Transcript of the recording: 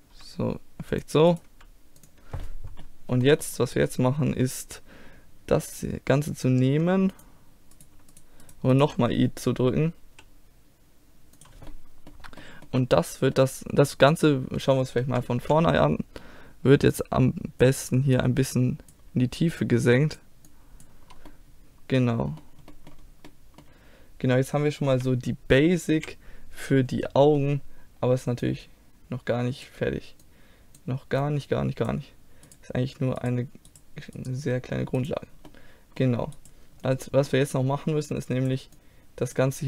So, vielleicht so. Und jetzt, was wir jetzt machen, ist das Ganze zu nehmen und nochmal I zu drücken. Und das wird das Ganze, schauen wir uns vielleicht mal von vorne an, wird jetzt am besten hier ein bisschen in die Tiefe gesenkt. Genau. Genau, jetzt haben wir schon mal so die Basic für die Augen, aber es ist natürlich noch gar nicht fertig. Noch gar nicht. Ist eigentlich nur eine sehr kleine Grundlage. Genau. Was wir jetzt noch machen müssen, ist nämlich das Ganze hier